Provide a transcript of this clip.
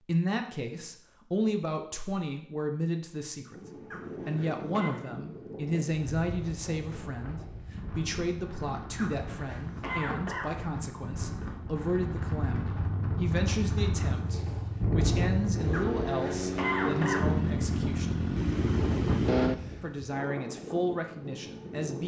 In that case, only about 20 were admitted to the secret, and yet one of them, in his anxiety to save a friend, betrayed the plot to that friend and, by consequence, averted the calamity. He ventures the attempt, which ends in little else than his own execution, for desiring its full recognition as being